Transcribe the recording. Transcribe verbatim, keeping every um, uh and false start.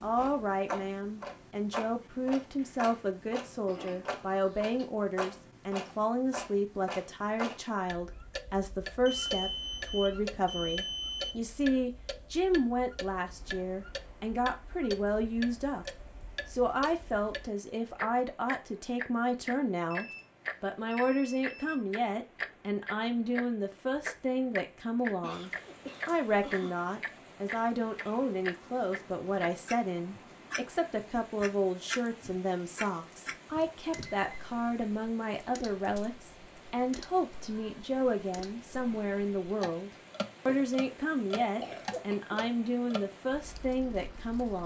"All right, ma'am," and Joe proved himself a good soldier by obeying orders and falling asleep like a tired child as the first step toward recovery. You see, Jim went last year and got pretty well used up, so I felt as if I'd ought to take my turn now, but my orders ain't come yet, and I'm doing the fust thing that come along. I reckon not, as I don't own any clothes but what I set in, except a couple of old shirts and them socks. I kept that card among my other relics, and hope to meet Joe again somewhere in the world. Orders ain't come yet, and I'm doing the fust thing that come along.